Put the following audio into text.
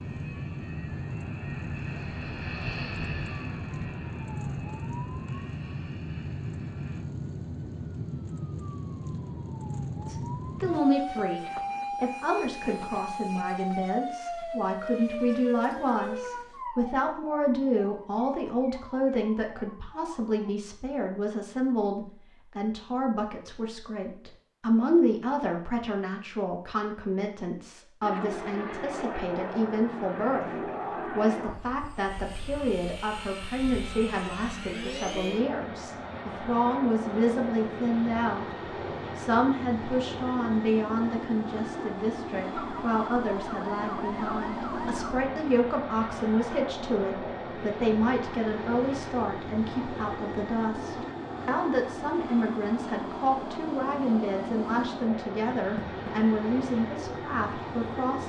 The Lonely Freak. If others could cross in wagon beds, why couldn't we do likewise? Without more ado, all the old clothing that could possibly be spared was assembled, and tar buckets were scraped. Among the other preternatural concomitants of this anticipated eventful birth was the fact that the period of her pregnancy had lasted for several years. The throng was visibly thinned out. Some had pushed on beyond the congested district, while others had lagged behind. A sprightly yoke of oxen was hitched to it, that they might get an early start and keep out of the dust. Found that some immigrants had caulked 2 wagon beds and lashed them together, and were using this craft for crossing.